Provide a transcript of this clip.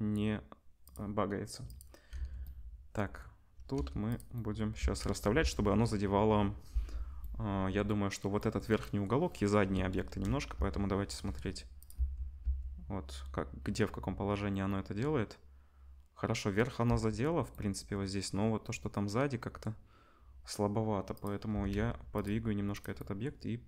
не багается. Так, тут мы будем сейчас расставлять, чтобы оно задевало... Я думаю, что вот этот верхний уголок и задние объекты немножко, поэтому давайте смотреть, вот где, в каком положении оно это делает. Хорошо, вверх оно задело, в принципе, вот здесь, но вот то, что там сзади, как-то слабовато, поэтому я подвигаю немножко этот объект и